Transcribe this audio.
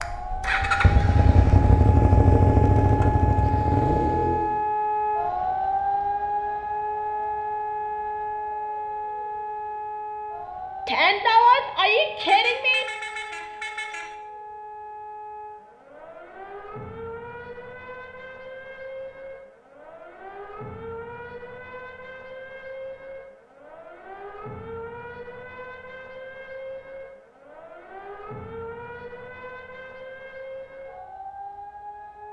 $10? Are you kidding me?